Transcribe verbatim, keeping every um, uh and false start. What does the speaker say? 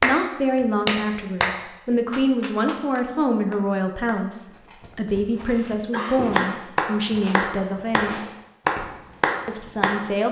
Not very long afterwards, when the queen was once more at home in her royal palace, a baby princess was born, whom she named Desiree. The sun sailed